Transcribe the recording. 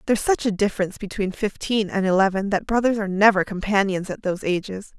There's such a difference between 15 and 11 that brothers are never companions at those ages.